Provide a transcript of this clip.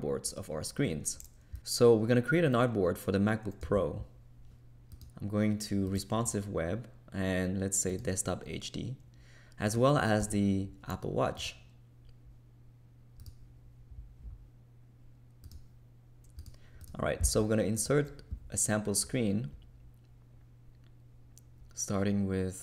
boards of our screens. So we're going to create an artboard for the MacBook Pro. I'm going to responsive web and let's say desktop HD, as well as the Apple Watch. Alright, so we're going to insert a sample screen starting with